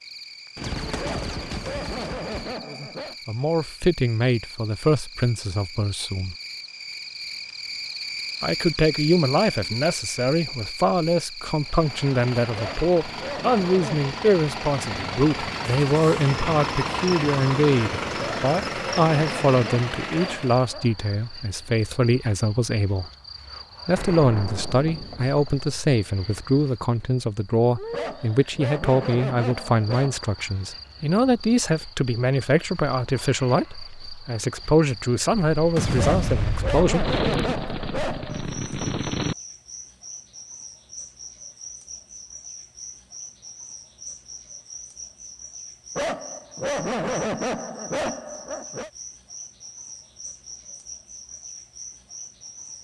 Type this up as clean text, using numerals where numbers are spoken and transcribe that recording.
A more fitting mate for the first princess of Barsoom. I could take a human life if necessary, with far less compunction than that of a poor, unreasoning, irresponsible brute. They were in part peculiar indeed, but I have followed them to each last detail as faithfully as I was able. Left alone in the study, I opened the safe and withdrew the contents of the drawer in which he had told me I would find my instructions. You know that these have to be manufactured by artificial light, as exposure to sunlight always results in an explosion.